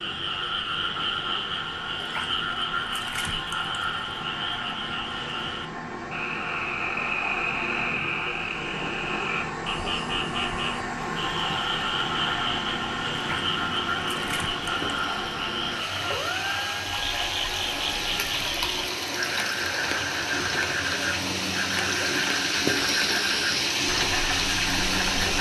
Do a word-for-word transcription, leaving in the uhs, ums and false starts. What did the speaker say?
(no speech)